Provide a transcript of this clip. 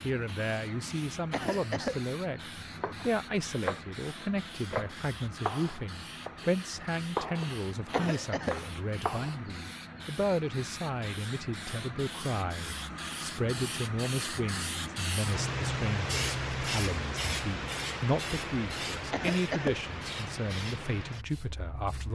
Here and there you see some columns still erect. They are isolated or connected by fragments of roofing, whence hang tendrils of honeysuckle and red bindweed. The bird at his side emitted terrible cries, spread its enormous wings, and menaced the strangers, Hellenes and Greeks. Not that Greece has any traditions concerning the fate of Jupiter after the